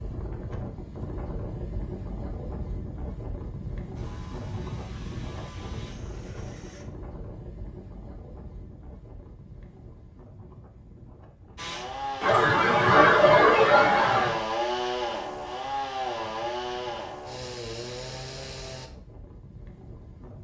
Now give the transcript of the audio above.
(no speech)